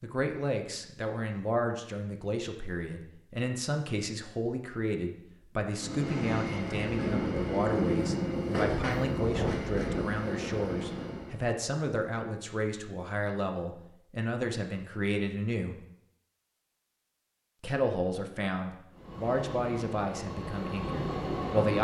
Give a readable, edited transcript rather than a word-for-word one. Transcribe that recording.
The Great Lakes that were enlarged during the glacial period, and in some cases wholly created by the scooping out and damming up of the waterways and by piling glacial drift around their shores, have had some of their outlets raised to a higher level, and others have been created anew. Kettle holes are found, large bodies of ice have become anchored, while the